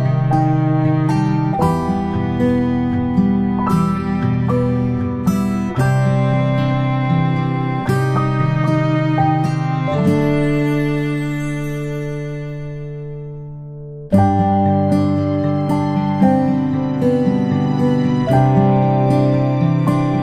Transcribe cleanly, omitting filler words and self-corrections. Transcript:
(no speech)